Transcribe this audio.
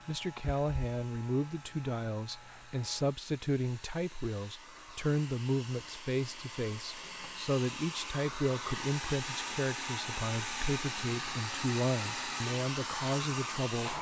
Mr. Callahan removed the two dials and substituting type wheels turned the movements face to face so that each type wheel could imprint its characters upon paper tape in two lines. And the cause of the trouble